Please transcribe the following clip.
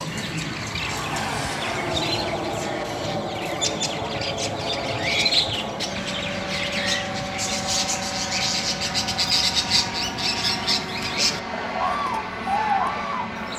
(no speech)